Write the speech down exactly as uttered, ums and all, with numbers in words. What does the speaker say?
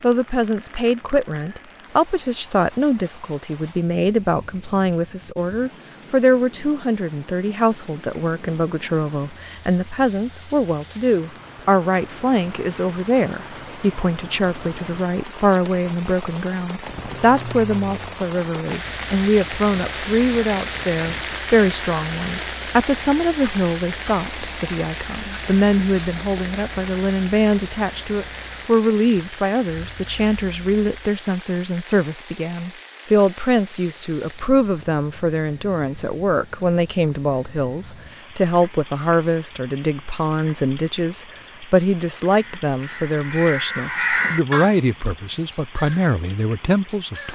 Though the peasants paid quit-rent, Alpátych thought no difficulty would be made about complying with this order, for there were two hundred thirty households at work in Boguchárovo, and the peasants were well-to-do. "Our right flank is over there," he pointed sharply to the right, far away in the broken ground. "That's where the Moskvá River is, and we have thrown up three redoubts there, very strong ones." At the summit of the hill they stopped for the icon. The men who had been holding it up by the linen bands attached to it were relieved by others, the chanters relit their censers, and service began. The old prince used to approve of them for their endurance at work when they came to Bald Hills, to help with the harvest or to dig ponds and ditches, but he disliked them for their boorishness. A variety of purposes, but primarily they were temples of